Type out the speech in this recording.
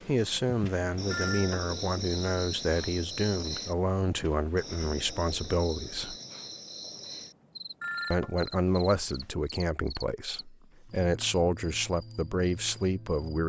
He assumed then the demeanor of one who knows that he is doomed alone to unwritten responsibilities. It went unmolested to a camping place, and its soldiers slept the brave sleep of weary